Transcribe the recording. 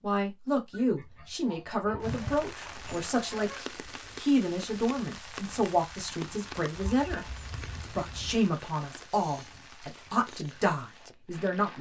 Why, look you, she may cover it with a brooch, or such like heathenish adornment, and so walk the streets as brave as ever. It's brought shame upon us all, and ought to die. Is there not